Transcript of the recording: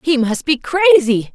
He must be crazy!